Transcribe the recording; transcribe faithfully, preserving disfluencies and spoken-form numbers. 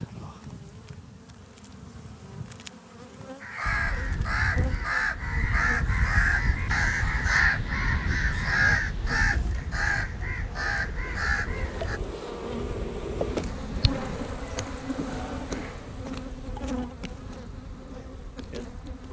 (no speech)